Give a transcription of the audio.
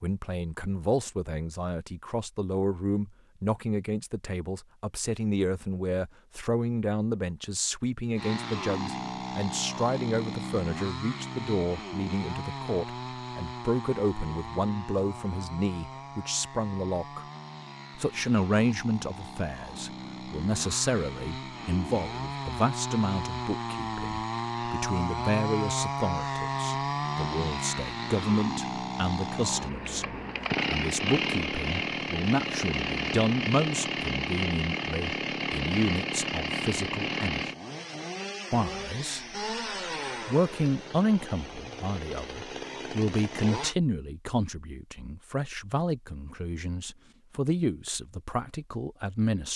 Gwynplaine, convulsed with anxiety, crossed the lower room, knocking against the tables, upsetting the earthenware, throwing down the benches, sweeping against the jugs, and striding over the furniture, reached the door leading into the court, and broke it open with one blow from his knee, which sprung the lock. Such an arrangement of affairs will necessarily involve a vast amount of bookkeeping between the various authorities, the World State Government and the customers, and this bookkeeping will naturally be done most conveniently in units of physical energy. Wise, working unencumbered by the other, will be continually contributing fresh valid conclusions for the use of the practical administration